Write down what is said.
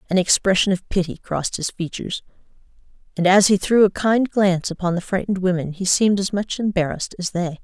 An expression of pity crossed his features, and as he threw a kind glance upon the frightened women, he seemed as much embarrassed as they.